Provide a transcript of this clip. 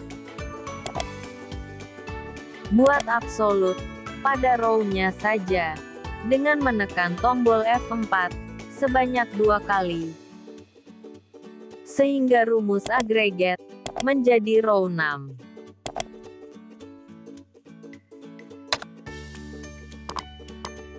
Buat absolut pada row-nya saja dengan menekan tombol F4 sebanyak 2 kali. Sehingga rumus agregat menjadi row 6.